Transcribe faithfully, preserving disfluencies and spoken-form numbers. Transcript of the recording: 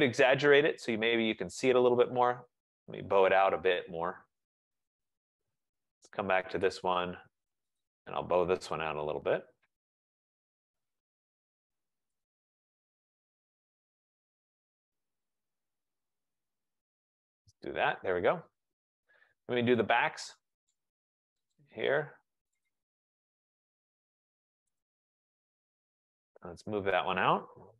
exaggerate it so you, maybe you can see it a little bit more. Let me bow it out a bit more. Let's come back to this one, and I'll bow this one out a little bit. Let's do that. There we go. Let me do the backs here. Let's move that one out.